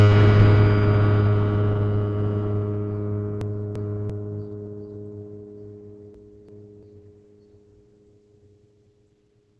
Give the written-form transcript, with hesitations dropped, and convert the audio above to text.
(no speech)